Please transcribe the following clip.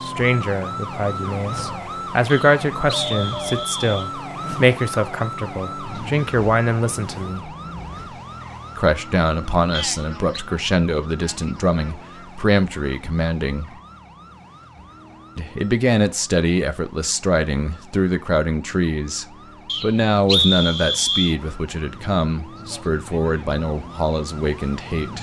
Stranger, replied Eumaeus, as regards your question, sit still. Make yourself comfortable. Drink your wine and listen to me. Crashed down upon us an abrupt crescendo of the distant drumming, peremptory, commanding. It began its steady, effortless striding through the crowding trees, but now with none of that speed with which it had come, spurred forward by Norhala's awakened hate.